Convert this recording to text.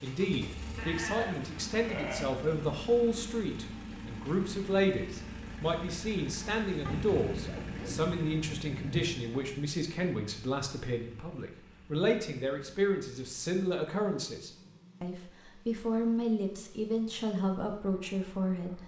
Indeed, the excitement extended itself over the whole street, and groups of ladies might be seen standing at the doors, some in the interesting condition in which Mrs. Kenwigs had last appeared in public, relating their experiences of similar occurrences. Before my lips even shall have approached your forehead,